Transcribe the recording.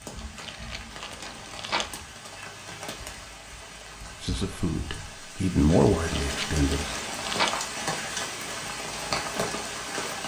This is a food even more widely extended.